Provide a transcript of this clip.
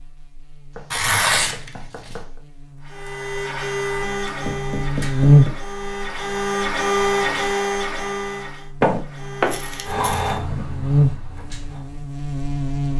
(no speech)